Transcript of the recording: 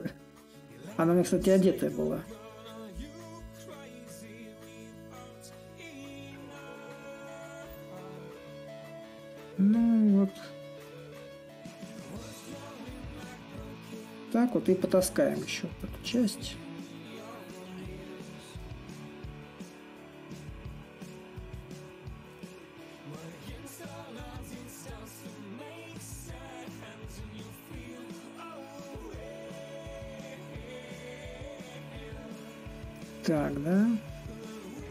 Она у меня, кстати, одетая была. Ну вот. Так вот и потаскаем еще эту часть. Так, да.